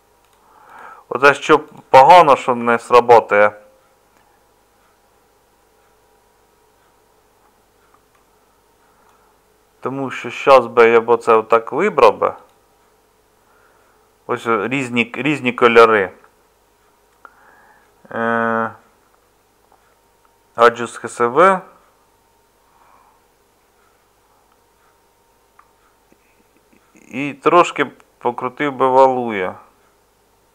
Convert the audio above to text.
Оце що погано, що не сработає. Тому що зараз би я б оце отак вибрав би. Ось різні кольори. Adjust HSV. І трошки покрутив би валуя.